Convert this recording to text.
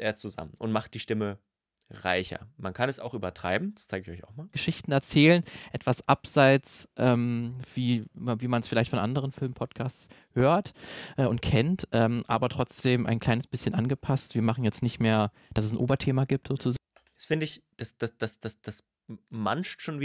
zusammen und macht die Stimme reicher. Man kann es auch übertreiben, das zeige ich euch auch mal. Geschichten erzählen, etwas abseits, wie man es vielleicht von anderen Filmpodcasts hört und kennt, aber trotzdem ein kleines bisschen angepasst. Wir machen jetzt nicht mehr, dass es ein Oberthema gibt sozusagen. Das finde ich, das manscht schon wieder